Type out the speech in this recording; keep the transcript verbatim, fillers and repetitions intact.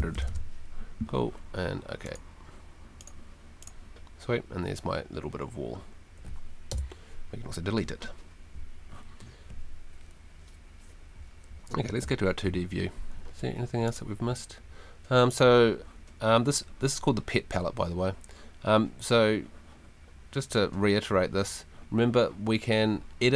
Cool, and okay. Sweet, and there's my little bit of wall. We can also delete it. Okay, let's go to our two D view. Is there anything else that we've missed? Um, so um, this this is called the pet palette, by the way. Um, so just to reiterate this, remember we can edit